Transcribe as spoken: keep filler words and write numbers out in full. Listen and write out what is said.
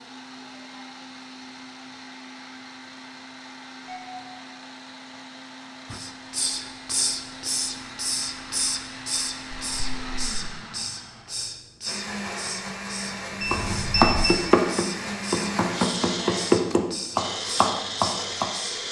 (no speech)